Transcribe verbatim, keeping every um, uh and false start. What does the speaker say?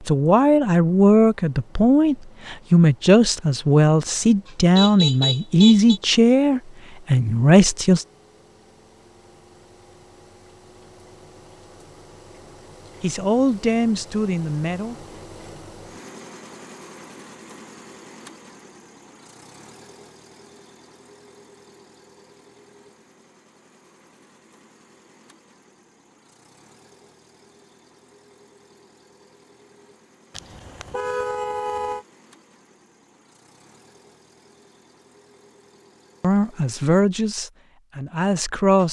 So while I work at the point, you may just as well sit down in my easy chair and rest your... His old dame stood in the meadow. As verges, and I'll cross